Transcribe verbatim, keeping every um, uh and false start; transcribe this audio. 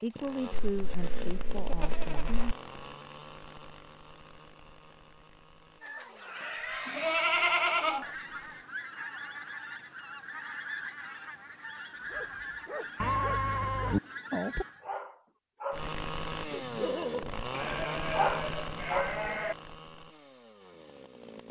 equally true and faithful also.